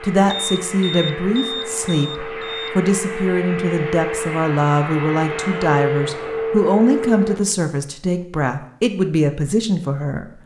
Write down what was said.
To that succeeded a brief sleep, for disappearing into the depths of our love, we were like two divers who only come to the surface to take breath. It would be a position for her,